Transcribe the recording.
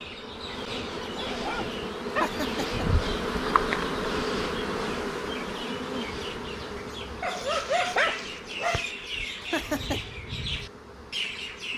(no speech)